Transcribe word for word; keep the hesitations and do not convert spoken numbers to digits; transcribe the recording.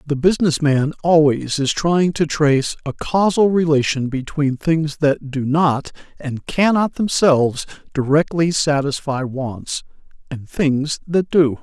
The businessman always is trying to trace a causal relation between things that do not and cannot themselves directly satisfy wants, and things that do.